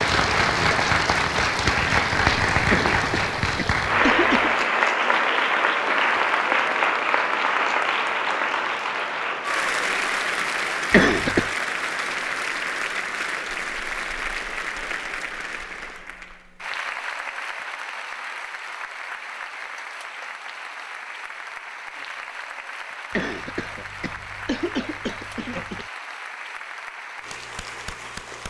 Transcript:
(no speech)